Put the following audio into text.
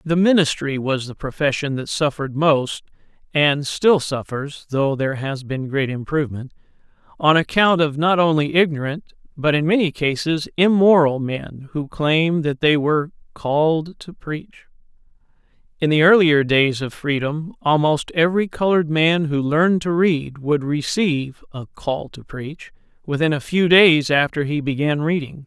The ministry was the profession that suffered most, and still suffers, though there has been great improvement, on account of not only ignorant, but in many cases immoral men who claim that they were called to preach. In the earlier days of freedom, almost every colored man who learned to read would receive a call to preach within a few days after he began reading.